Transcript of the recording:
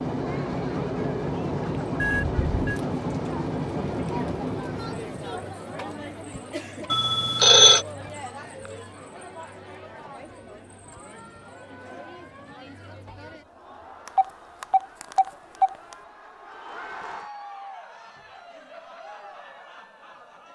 (no speech)